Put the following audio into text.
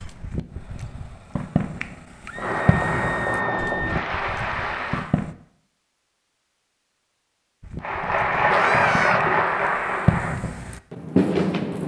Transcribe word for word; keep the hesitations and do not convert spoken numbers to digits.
(no speech)